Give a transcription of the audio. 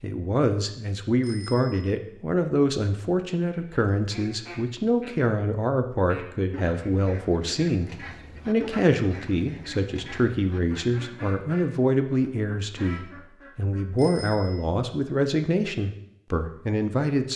It was, as we regarded it, one of those unfortunate occurrences which no care on our part could have well foreseen, and a casualty, such as turkey raisers, are unavoidably heirs to, and we bore our loss with resignation, and invited